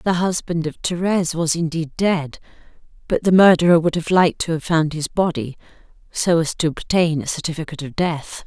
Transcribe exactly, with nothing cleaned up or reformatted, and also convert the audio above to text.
The husband of Thérèse was indeed dead, but the murderer would have liked to have found his body, so as to obtain a certificate of death.